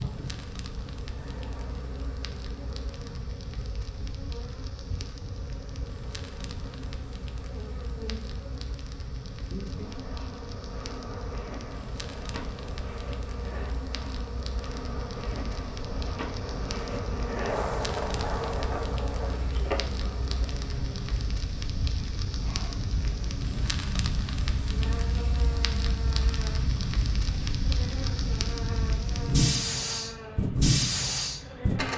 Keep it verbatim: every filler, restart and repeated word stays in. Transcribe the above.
(no speech)